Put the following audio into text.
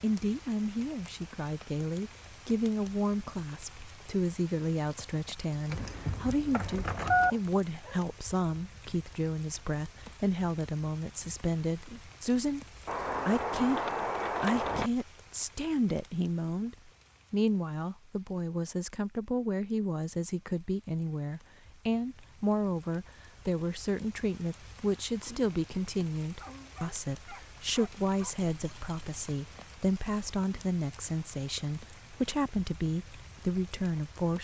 "Indeed I'm here," she cried gaily, giving a warm clasp to his eagerly outstretched hand. "How do you do?" "It would help some." Keith drew in his breath and held it a moment suspended. "Susan, I can't stand it," he moaned. Meanwhile the boy was as comfortable where he was as he could be anywhere, and, moreover, there was certain treatment which should still be continued. Gossip shook wise heads of prophecy, then passed on to the next sensation, which happened to be the return of 4